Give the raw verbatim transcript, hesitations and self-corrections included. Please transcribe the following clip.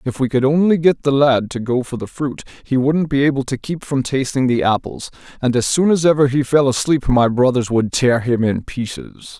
If we could only get the lad to go for the fruit, he wouldn't be able to keep from tasting the apples, and as soon as ever he fell asleep my brothers would tear him in pieces.